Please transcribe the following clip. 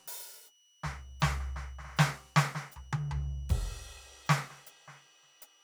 (no speech)